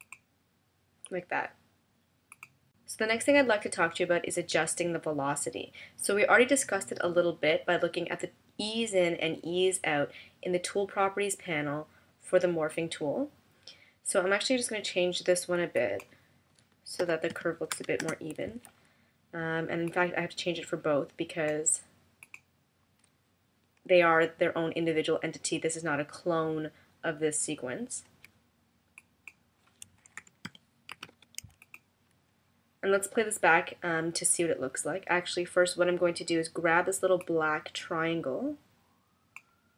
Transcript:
like that. So the next thing I'd like to talk to you about is adjusting the velocity. So we already discussed it a little bit by looking at the ease in and ease out in the tool properties panel for the morphing tool. So I'm actually just going to change this one a bit so that the curve looks a bit more even. And in fact, I have to change it for both because they are their own individual entity. This is not a clone of this sequence. And let's play this back to see what it looks like. Actually, first what I'm going to do is grab this little black triangle